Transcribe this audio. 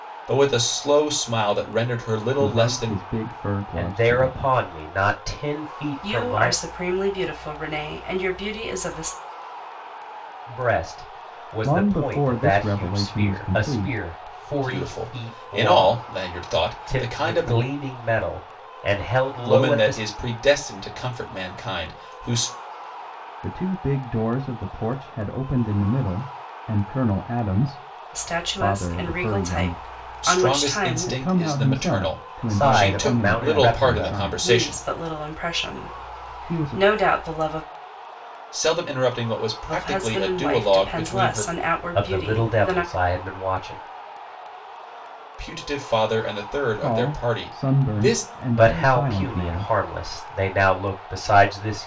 but with a slow smile that rendered her little less than... And there upon me, not 10 feet from... You are supremely beautiful, Renee, and your beauty is of the... breast was the point of that huge spear, a spear 40 feet in all, Lanyard thought, the kind of gleaming metal, and held low woman that is predestined to comfort mankind, whose... The 2 big doors of the porch had opened in the middle, and Colonel Adams, statuesque and regal type, strongest instinct is the maternal. She took little part in the conversation. But little impression. No doubt the love of... Seldom interrupting what was practically a duologue between her on outward of beauty the little devils I had been watching. Putative father and the third of their party. But how puny and harmless they now looked besides this